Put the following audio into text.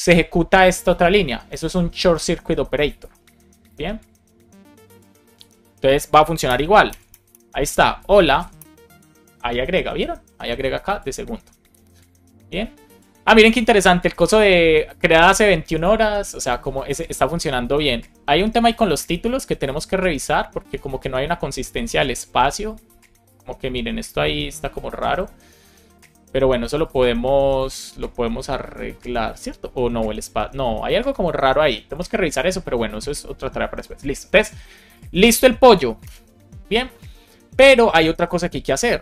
se ejecuta esta otra línea. Eso es un Short Circuit Operator. Bien. Entonces va a funcionar igual. Ahí está. Hola. Ahí agrega, ¿vieron? Ahí agrega acá de segundo. Bien. Ah, miren qué interesante. El coso de creada hace 21 horas. O sea, como está funcionando bien. Hay un tema ahí con los títulos que tenemos que revisar. Porque como que no hay una consistencia del espacio. Como que miren, esto ahí está como raro. Pero bueno, eso lo podemos arreglar, ¿cierto? O no, el espacio. No, hay algo como raro ahí. Tenemos que revisar eso, pero bueno, eso es otra tarea para después. Listo. Entonces, listo el pollo. Bien. Pero hay otra cosa que hay que hacer.